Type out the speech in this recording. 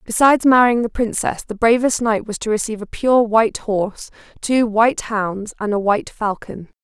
Besides marrying the princess, the bravest knight was to receive a pure white horse, 2 white hounds, and a white falcon.